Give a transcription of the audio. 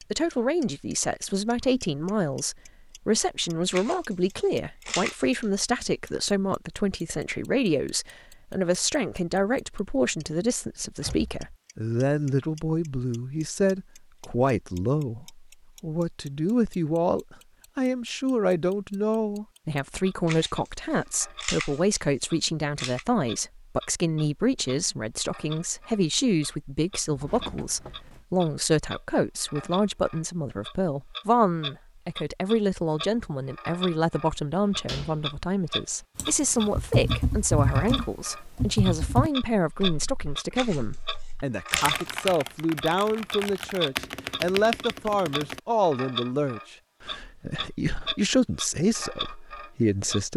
The total range of these sets was about 18 miles. Reception was remarkably clear, quite free from the static that so marked the 20th century radios, and of a strength in direct proportion to the distance of the speaker. Then Little Boy Blue, he said, quite low, "What to do with you all? I am sure I don't know." They have three-cornered cocked hats, purple waistcoats reaching down to their thighs, buckskin knee breeches, red stockings, heavy shoes with big silver buckles, long surtout coats with large buttons and mother-of-pearl. "Von!" echoed every little old gentleman in every leather-bottomed armchair in Vondervotteimitter's. "This is somewhat thick, and so are her ankles, and she has a fine pair of green stockings to cover them." And the cock itself flew down from the church and left the farmers all in the lurch. You shouldn't say so," he insisted.